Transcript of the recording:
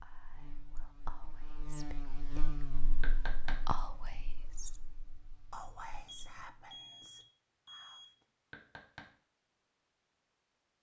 I will always be with you. Always. Always happens.